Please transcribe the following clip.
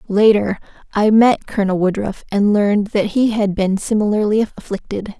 Later, I met Colonel Woodruff and learned that he had been similarly afflicted.